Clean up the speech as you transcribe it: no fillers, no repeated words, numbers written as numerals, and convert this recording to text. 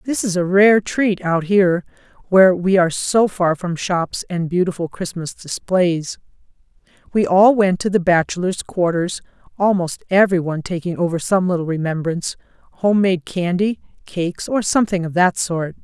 This is a rare treat out here, where we are so far from shops and beautiful Christmas displays. We all went to the bachelor's quarters, almost everyone taking over some little remembrance, homemade candy, cakes, or something of that sort.